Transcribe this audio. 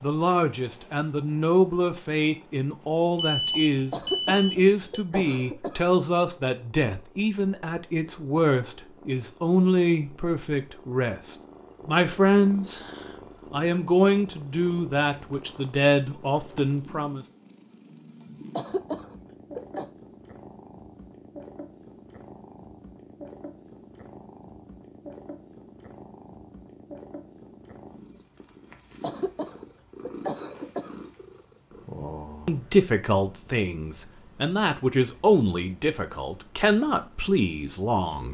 The largest and the nobler faith in all that is and is to be tells us that death, even at its worst, is only perfect rest. My friends, I am going to do that which the dead often promise. Difficult things, and that which is only difficult cannot please long.